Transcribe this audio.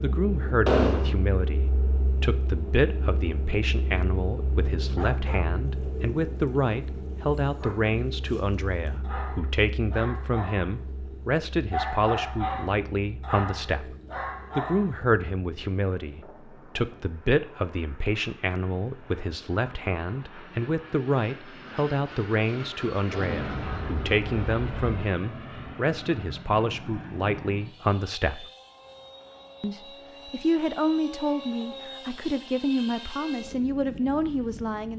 The groom heard them with humility, took the bit of the impatient animal with his left hand, and with the right held out the reins to Andrea, who, taking them from him, rested his polished boot lightly on the step. The groom heard him with humility, took the bit of the impatient animal with his left hand, and with the right held out the reins to Andrea, who, taking them from him, rested his polished boot lightly on the step. If you had only told me, I could have given you my promise, and you would have known he was lying